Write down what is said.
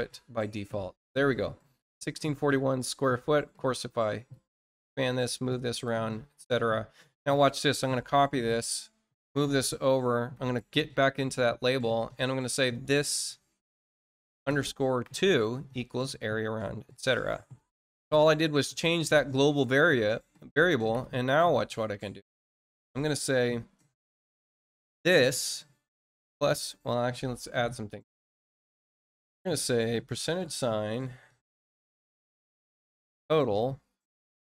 it by default. There we go. 1641 square foot. Of course, if I expand this, move this around, etc. Now watch this. I'm going to copy this, move this over. I'm going to get back into that label, and I'm going to say this _2 equals area around, etc. All I did was change that global variable, and now watch what I can do. I'm going to say this plus, well, actually, let's add something. I'm going to say %sign total